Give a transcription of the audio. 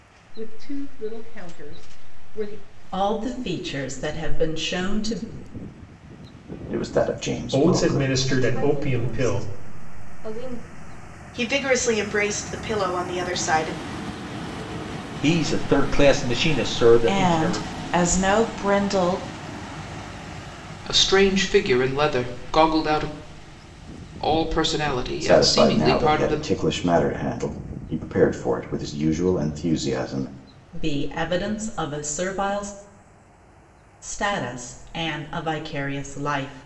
with 2 little counters were all the features that have been shown to... It was that of James. Oates administered an opium pill. He vigorously embraced the pillow on the other side. He's a third-class machinist, sir. And, as no Brindle... A strange figure in leather, goggled out of all personality, and seemingly part of the... ticklish matter to handle. He prepared for it with his usual enthusiasm. Be evidence of a servile status and a vicarious life.